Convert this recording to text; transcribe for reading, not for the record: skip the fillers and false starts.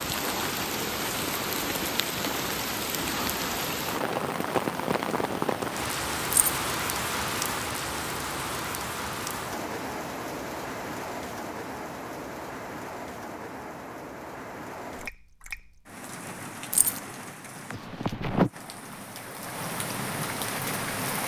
(no speech)